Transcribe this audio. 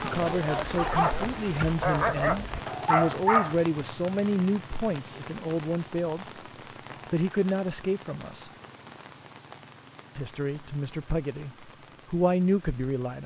Carver had so completely hemmed him in, and was always ready with so many new points if an old one failed, that he could not escape from us. History to Mr. Peggotty, who I knew could be relied